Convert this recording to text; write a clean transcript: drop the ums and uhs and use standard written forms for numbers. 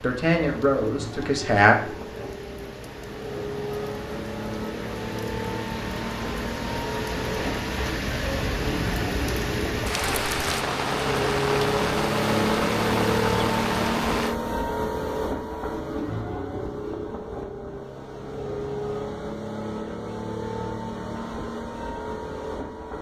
D'Artagnan rose, took his hat.